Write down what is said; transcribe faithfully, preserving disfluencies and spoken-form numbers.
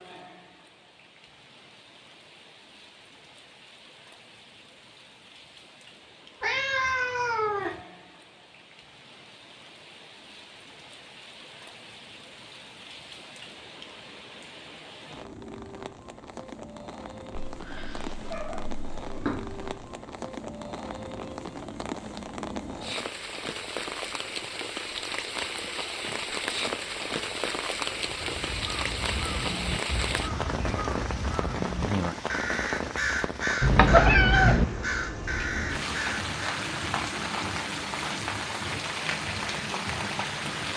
(no speech)